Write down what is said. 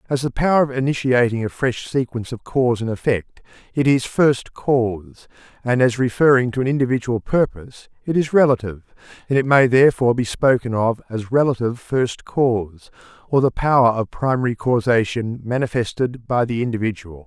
has the power of initiating a fresh sequence of cause and effect. It is first cause, and as referring to an individual purpose, it is relative, and it may therefore be spoken of as relative first cause, or the power of primary causation manifested by the individual.